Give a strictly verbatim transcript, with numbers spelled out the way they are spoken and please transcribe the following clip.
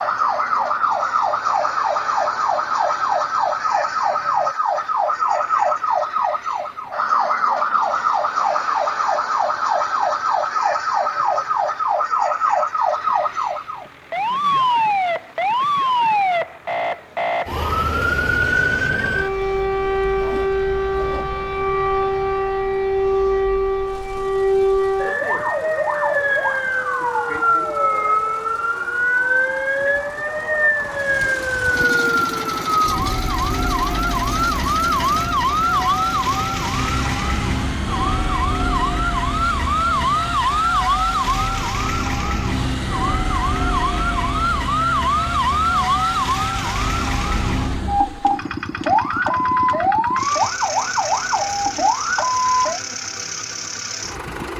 (no speech)